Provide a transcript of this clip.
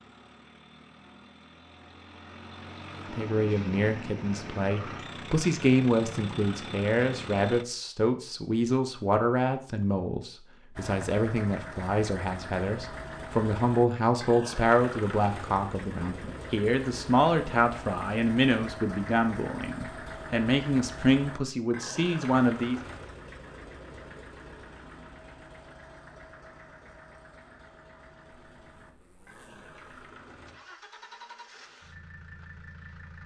Category of mere kitten supply. Pussy's game list includes hares, rabbits, stoats, weasels, water rats, and moles, besides everything that flies or has feathers, from the humble household sparrow to the black cock of the mountain. Here, the smaller tout fry and minnows would be gamboling, and making a spring, Pussy would seize one of these